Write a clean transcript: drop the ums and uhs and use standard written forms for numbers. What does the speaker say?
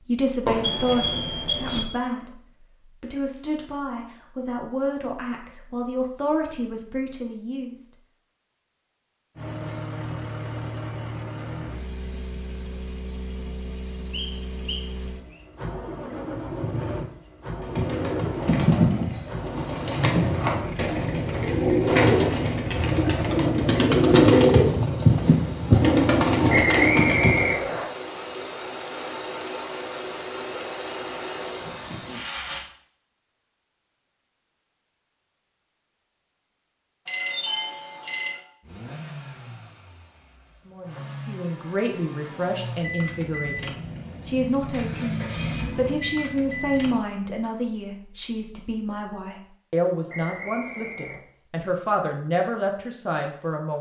You disobeyed authority, that was bad. But to have stood by without word or act while the authority was brutally used. Greatly refreshed and invigorated. She is not 18, but if she is in the same mind another year, she is to be my wife. The veil was not once lifted, and her father never left her side for a moment.